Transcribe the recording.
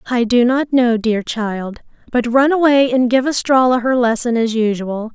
"I do not know, dear child, but run away and give Estralla her lesson as usual,